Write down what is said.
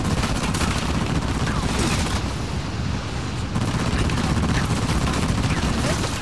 (no speech)